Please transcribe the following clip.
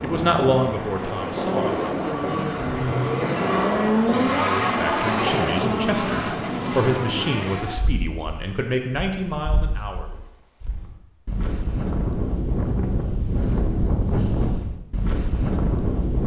It was not long before Tom saw manufacturing chimneys in Chester, for his machine was a speedy one and could make 90 miles an hour.